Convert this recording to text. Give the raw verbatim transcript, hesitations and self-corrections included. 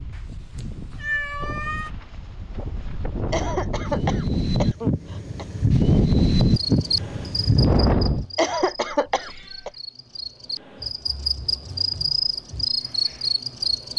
(no speech)